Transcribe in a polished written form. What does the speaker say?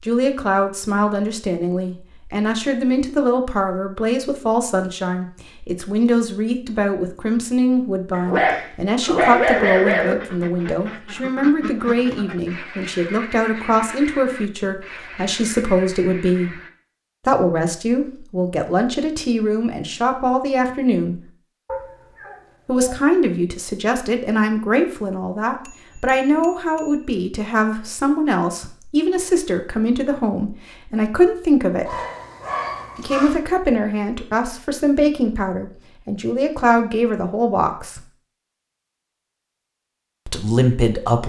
Julia Cloud smiled understandingly and ushered them into the little parlor blazed with fall sunshine, its windows wreathed about with crimsoning woodbine, and as she caught the glowing glint from the window, she remembered the gray evening when she had looked out across into her future as she supposed it would be. "That will rest you. We'll get lunch at a tea room and shop all the afternoon. It was kind of you to suggest it, and I am grateful and all that, but I know how it would be to have someone else, even a sister, come into the home, and I couldn't think of it." She came with a cup in her hand to ask for some baking powder, and Julia Cloud gave her the whole box. Limpid up